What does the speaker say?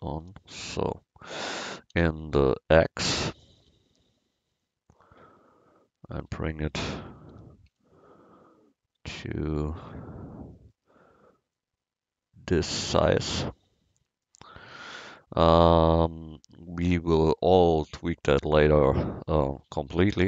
on. So in the X and bring it to this size. We will all tweak that later completely.